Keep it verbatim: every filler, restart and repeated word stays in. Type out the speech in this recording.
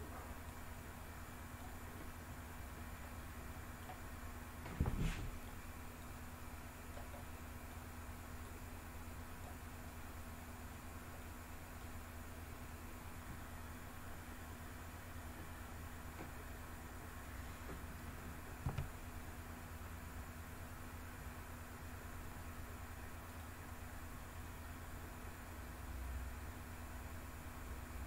(no speech)